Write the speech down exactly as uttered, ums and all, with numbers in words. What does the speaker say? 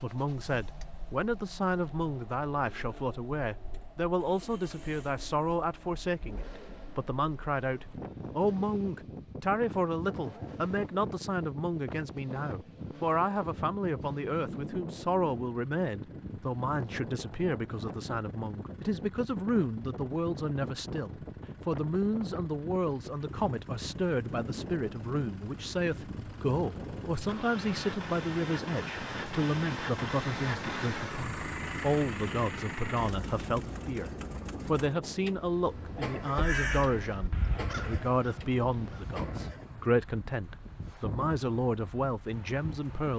But Mung said, "When at the sign of Mung thy life shall float away, there will also disappear thy sorrow at forsaking it." But the man cried out, "O Mung, tarry for a little, and make not the sign of Mung against me now, for I have a family upon the earth with whom sorrow will remain, though mine should disappear because of the sign of Mung." It is because of Rune that the worlds are never still, for the moons and the worlds and the comet are stirred by the spirit of Rune, which saith, "Go." Or sometimes he sitteth by the river's edge, to lament the forgotten things that break apart. All the gods of Pegana have felt a fear, for they have seen a look in the eyes of Dorijan that regardeth beyond the gods. Great Content, the miser lord of wealth in gems and pearls,